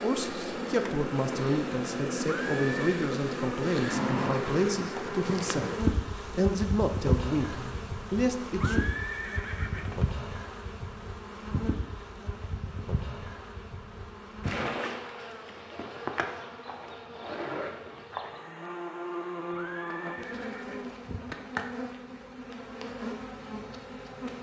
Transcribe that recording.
Most Yakut master Nikas had sat over 3,000 complaints in 5 places to himself, and did not tell Glinka, lest it should